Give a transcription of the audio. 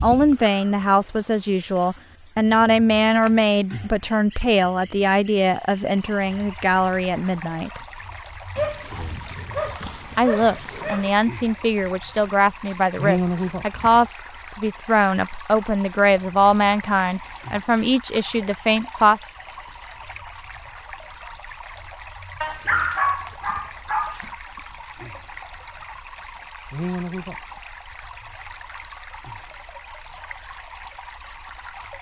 All in vain. The house was as usual, and not a man or maid but turned pale at the idea of entering the gallery at midnight. I looked, and the unseen figure which still grasped me by the wrist had caused to be thrown open the graves of all mankind, and from each issued the faint